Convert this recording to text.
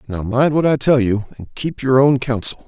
Now mind what I tell you, and keep your own counsel.